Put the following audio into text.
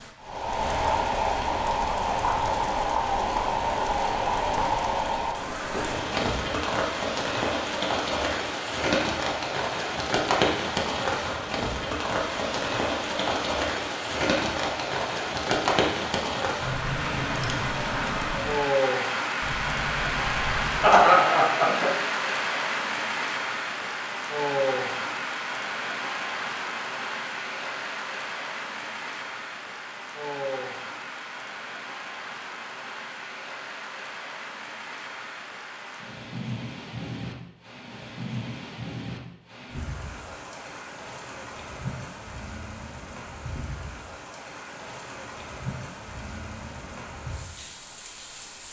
Oh. Oh. Oh.